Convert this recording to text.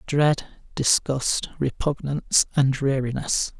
dread, disgust, repugnance, and dreariness.